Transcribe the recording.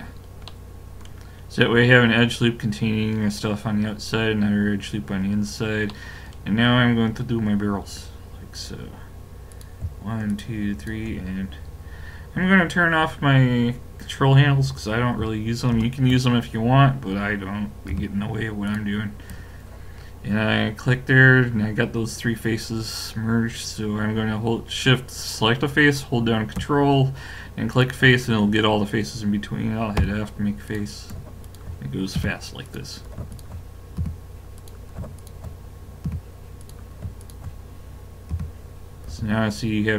So we have an edge loop containing stuff on the outside, another edge loop on the inside, and now I'm going to do my barrels like so. 1, 2, 3, and I'm going to turn off my control handles because I don't really use them. You can use them if you want, but I don't. They get in the way of what I'm doing. And I click there, and I got those 3 faces merged, so I'm going to hold Shift, select a face, hold down Control, and click a face, and it'll get all the faces in between. I'll hit F to make a face. It goes fast like this. So now I see you have